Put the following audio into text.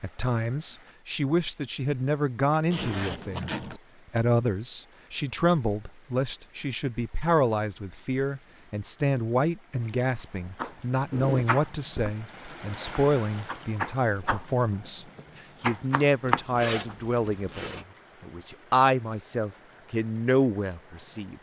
At times she wished that she had never gone into the affair. At others she trembled lest she should be paralyzed with fear and stand white and gasping, not knowing what to say, and spoiling the entire performance. He is never tired of dwelling upon, which I myself can nowhere perceive.